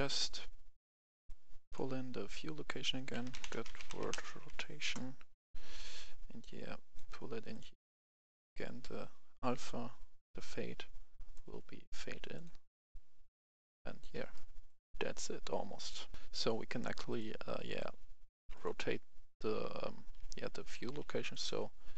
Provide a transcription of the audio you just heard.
Just pull in the view location again, get word rotation, and yeah, pull it in here. Again, the alpha, the fade will be fade in, and yeah, that's it almost. So we can actually rotate the view location. So